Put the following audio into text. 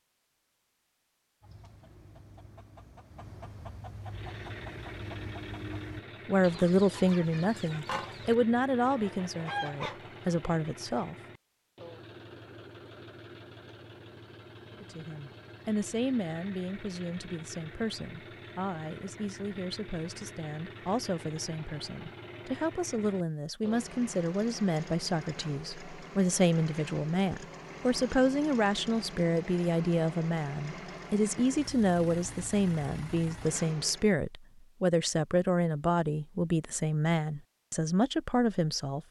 Where if the little finger knew nothing, it would not at all be concerned for it as a part of itself. To him. And the same man being presumed to be the same person, I is easily here supposed to stand also for the same person. To help us a little in this, we must consider what is meant by Socrates, or the same individual man. For supposing a rational spirit be the idea of a man, it is easy to know what is the same man, be the same spirit, whether separate or in a body, will be the same man. It's as much a part of himself